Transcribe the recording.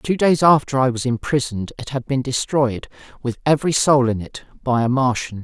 2 days after I was imprisoned, it had been destroyed, with every soul in it, by a Martian.